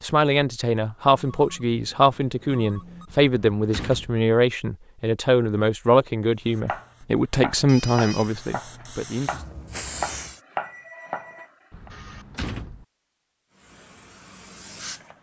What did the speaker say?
The smiling entertainer, half in Portuguese, half in Ticunian, favoured them with his customary oration in a tone of the most rollicking good humour. It would take some time, obviously, but the interesting...